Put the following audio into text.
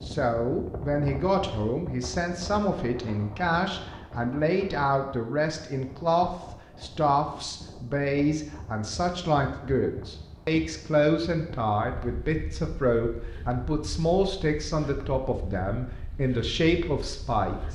So, when he got home, he sent some of it in cash and laid out the rest in cloth, stuffs, baize, and such like goods. Stakes close and tight with bits of rope, and put small sticks on the top of them in the shape of spikes.